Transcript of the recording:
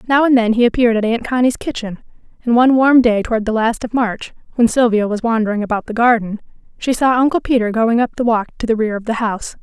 Now and then he appeared at Aunt Connie's kitchen, and one warm day toward the last of March, when Sylvia was wandering about the garden, she saw Uncle Peter going up the walk to the rear of the house.